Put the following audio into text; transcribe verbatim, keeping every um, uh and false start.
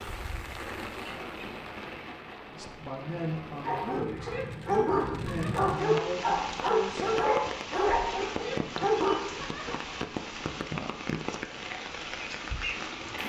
by men on the road. And